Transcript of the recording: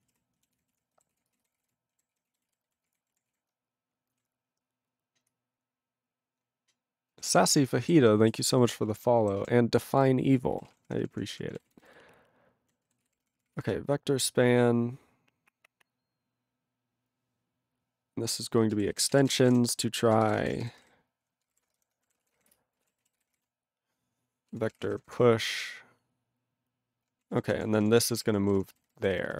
Sassy Fajita, thank you so much for the follow. And Define Evil, I appreciate it. Okay, vector span. This is going to be extensions to try. Vector push. Okay, and then this is going to move there.